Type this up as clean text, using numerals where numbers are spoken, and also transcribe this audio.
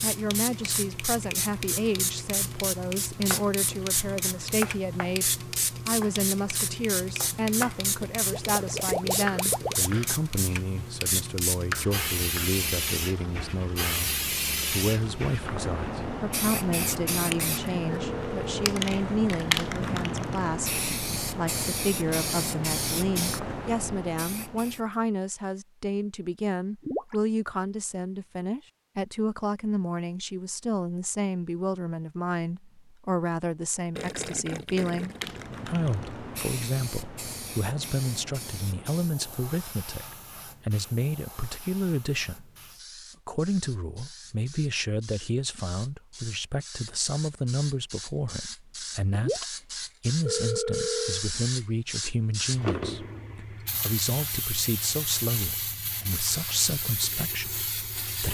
"At your Majesty's present happy age," said Porthos, in order to repair the mistake he had made, "I was in the Musketeers, and nothing could ever satisfy me then." "Will you accompany me?" said Mr. Lloyd, joyfully relieved after reading this note aloud, "to where his wife resides?" Her countenance did not even change, but she remained kneeling with her hands clasped, like the figure of the Magdalene. "Yes, madame, once your highness has deigned to begin, will you condescend to finish?" At 2 o'clock in the morning she was still in the same bewilderment of mind, or rather the same ecstasy of feeling. "Child, for example, who has been instructed in the elements of arithmetic, and has made a particular addition, according to rule, may be assured that he has found, with respect to the sum of the numbers before him, and that, in this instance, is within the reach of human genius. I resolved to proceed so slowly, and with such circumspection, that